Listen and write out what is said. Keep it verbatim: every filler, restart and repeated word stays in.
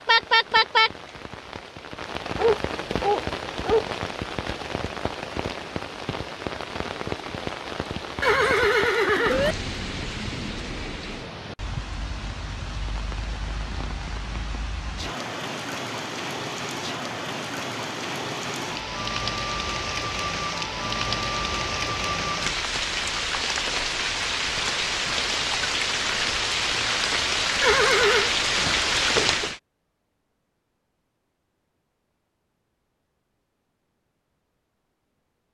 bak bak bak bak.